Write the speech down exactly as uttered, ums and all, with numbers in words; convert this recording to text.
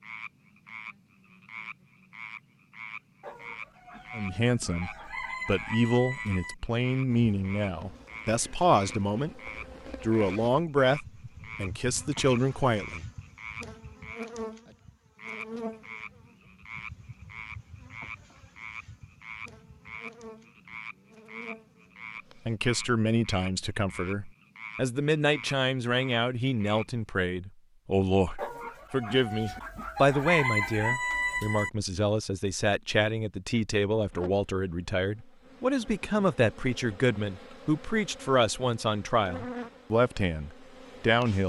And handsome, but evil in its plain meaning now. Bess paused a moment, drew a long breath, and kissed the children quietly. And kissed her many times to comfort her. As the midnight chimes rang out, he knelt and prayed. "Oh Lord, forgive me." "By the way, my dear," remarked Missus Ellis as they sat chatting at the tea table after Walter had retired, "what has become of that preacher Goodman, who preached for us once on trial?" Left hand, downhill.